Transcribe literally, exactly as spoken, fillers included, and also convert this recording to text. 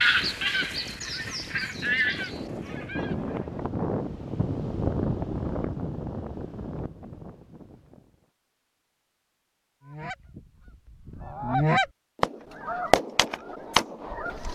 Yeah.